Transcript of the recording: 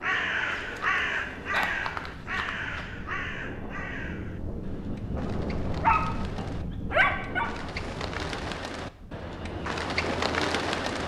(no speech)